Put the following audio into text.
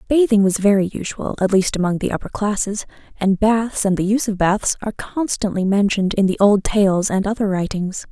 Bathing was very usual, at least among the upper classes, and baths and the use of baths are constantly mentioned in the old tales and other writings.